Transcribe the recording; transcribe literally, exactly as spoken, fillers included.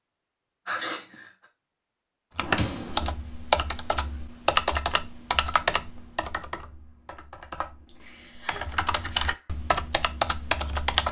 (no speech)